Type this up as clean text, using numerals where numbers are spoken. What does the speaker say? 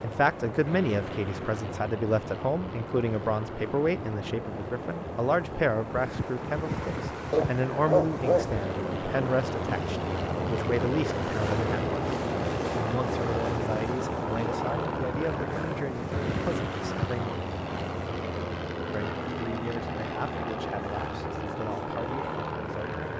In fact, a good many of Katie's presents had to be left at home, including a bronze paperweight in the shape of a griffin, a large pair of brass screw candlesticks, and an ormolu inkstand with a pen rest attached, which weighed at least a pound and a half. Amongst her little anxieties, laying aside, the idea of the coming journey brought a pleasantness every moment. During the 3 years and a half which had elapsed since they all parted from Prince Arthur,